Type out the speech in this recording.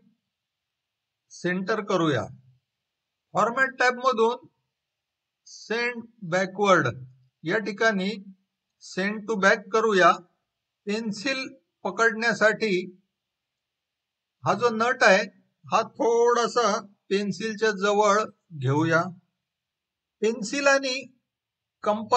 Centre करूया. Format tab मधून send backward या ठिकाणी सेंड टू बॅक करूया. पेन्सिल पकडण्यासाठी हा जो नट आहे हा थोडासा पेन्सिलच्या जवळ घेऊया. पेन्सिल आणि कंपास